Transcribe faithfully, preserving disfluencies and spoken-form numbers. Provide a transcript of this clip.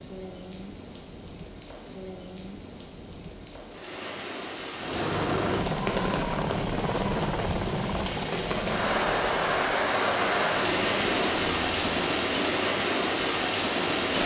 (no speech)